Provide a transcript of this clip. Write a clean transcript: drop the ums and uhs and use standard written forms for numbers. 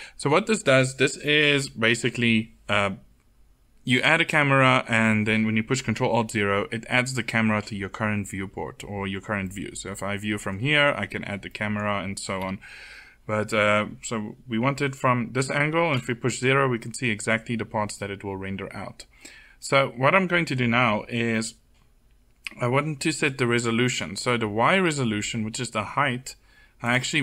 So what this does, this is basically you add a camera, and then when you push Ctrl-Alt-0, it adds the camera to your current viewport or your current view. So if I view from here, I can add the camera and so on. But so we want it from this angle, and if we push 0, we can see exactly the parts that it will render out. So what I'm going to do now is I want to set the resolution. So the Y resolution, which is the height, I actually